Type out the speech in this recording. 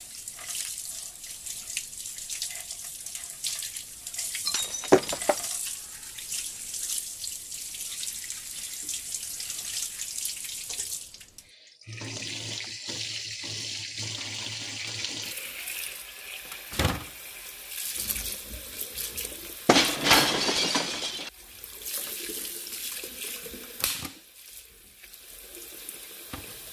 (no speech)